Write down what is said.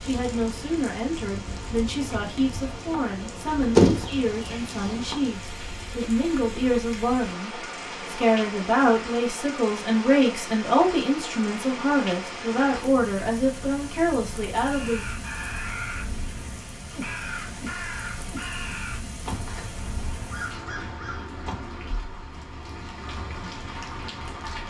She had no sooner entered than she saw heaps of corn, some in loose ears and some in sheaves, with mingled ears of barley. Scattered about lay sickles and rakes and all the instruments of harvest, without order, as if thrown carelessly out of the